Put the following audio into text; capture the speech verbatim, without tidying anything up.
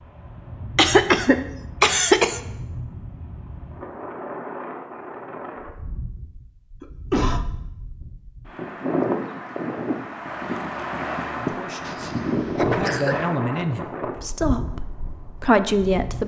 It has that element in you. Stop, cried Juliet, the